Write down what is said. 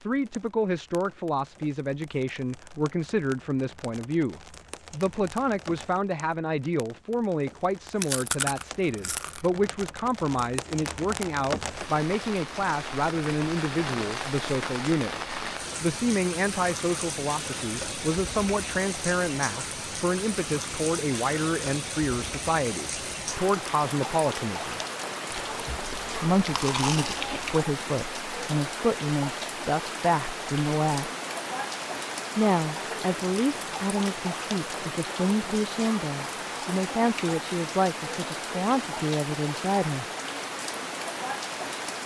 3 typical historic philosophies of education were considered from this point of view. The Platonic was found to have an ideal formally quite similar to that stated, but which was compromised in its working out by making a class rather than an individual the social unit. The seeming anti-social philosophy was a somewhat transparent mask for an impetus toward a wider and freer society, toward cosmopolitanism. Muncher gave the image a kick with his foot, and his foot remained stuck fast in the wax. Now, as the least atom of conceit is a thing to be ashamed of, you may fancy what she was like with such a quantity of it inside her.